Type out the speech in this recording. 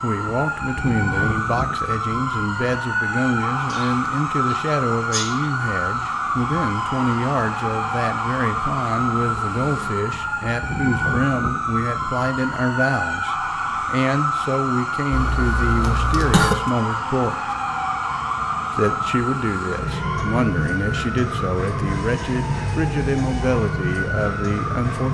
We walked between the box edgings and beds of begonias and into the shadow of a yew hedge within 20 yards of that very pond with the goldfish at whose brim we had plighted our vows. And so we came to the mysterious mother's porch. That she would do this, wondering as she did so at the wretched, frigid immobility of the unfortunate